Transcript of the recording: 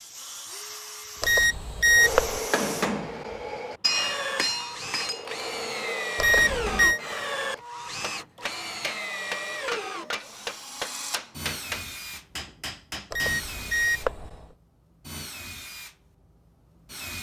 (no speech)